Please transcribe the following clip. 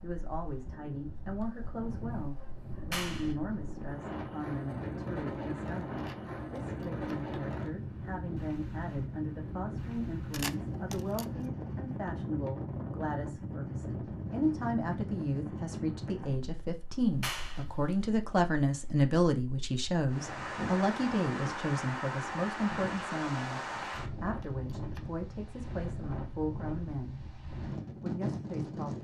She was always tidy and wore her clothes well, laying enormous stress upon their material and style. This striking character having been added under the fostering influence of the wealthy and fashionable Gladys Ferguson. Any time after the youth has reached the age of 15, according to the cleverness and ability which he shows, a lucky day is chosen for this most important ceremony, after which the boy takes his place among full-grown men. With yesterday's problem